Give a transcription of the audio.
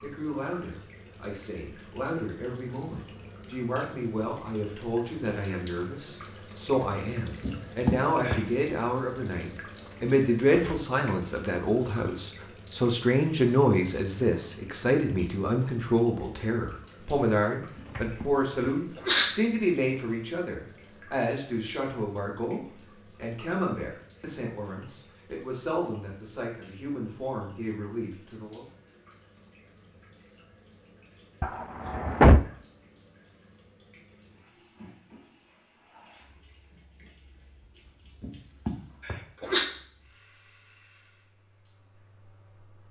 It grew louder. I say, louder every moment. Do you mark me well? I have told you that I am nervous. So I am. And now at the dead hour of the night, amid the dreadful silence of that old house, so strange a noise as this excited me to uncontrollable terror. Pommard and Port Salut seem to be made for each other, as do Chateau Margaux and Camembert. In St. Lawrence, it was seldom that the sight of a human form gave relief to the look.